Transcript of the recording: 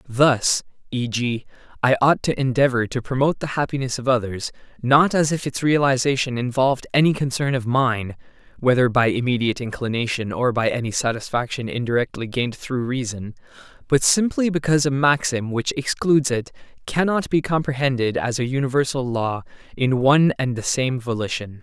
Thus, e.g., I ought to endeavor to promote the happiness of others, not as if its realization involved any concern of mine, whether by immediate inclination or by any satisfaction indirectly gained through reason, but simply because a maxim which excludes it cannot be comprehended as a universal law in one and the same volition.